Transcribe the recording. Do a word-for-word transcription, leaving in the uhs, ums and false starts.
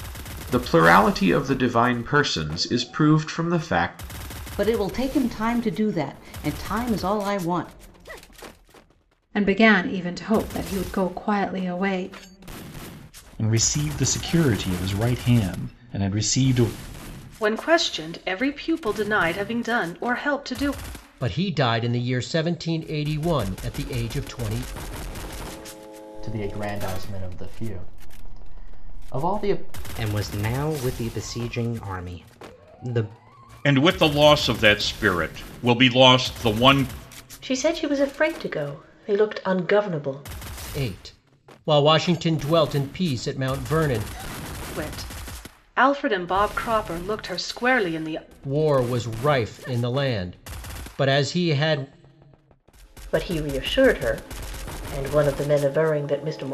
The plurality of the divine persons is proved from the fact. But it will take him time to do that, and time is all I want. And began even to hope that he would go quietly away. And received the security of his right hand, and had received a... When questioned, every pupil denied having done or helped to do. But he died in the year seventeen eighty-one at the age of twenty. To the aggrandizement of the few. Of all the... And was now with the besieging army. The... And with the loss of that spirit will be lost the one... She said she was afraid to go. They looked ungovernable. Eight. While Washington dwelt in peace at Mount Vernon. Wit. Alfred and Bob Cropper looked her squarely in the... War was rife in the land. But as he had... But he reassured her, and one of the men averring that Mister